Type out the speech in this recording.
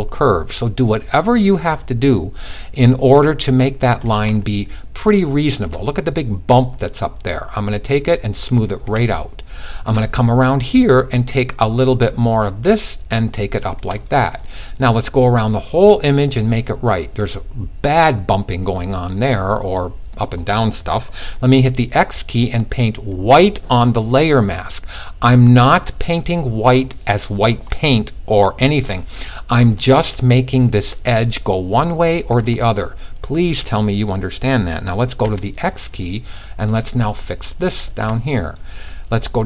curve. So do whatever you have to do in order to make that line be pretty reasonable. Look at the big bump that's up there. I'm going to take it and smooth it right out. I'm going to come around here and take a little bit more of this and take it up like that. Now let's go around the whole image and make it right. There's a bad bumping going on there, or up and down stuff. Let me hit the X key and paint white on the layer mask. I'm not painting white as white paint or anything. I'm just making this edge go one way or the other. Please tell me you understand that. Now let's go to the X key and let's now fix this down here. Let's go